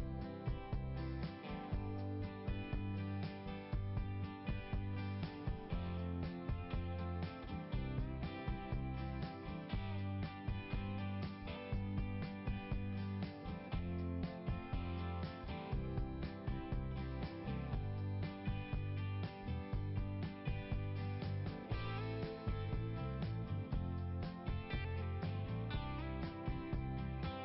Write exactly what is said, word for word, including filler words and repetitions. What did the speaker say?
(no speech)